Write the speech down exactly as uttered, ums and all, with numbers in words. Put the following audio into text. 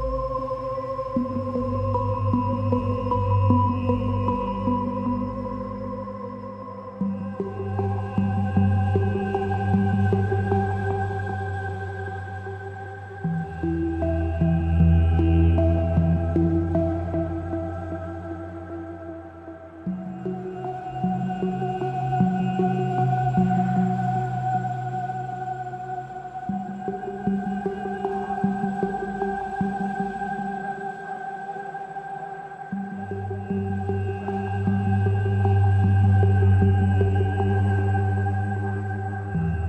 (no speech)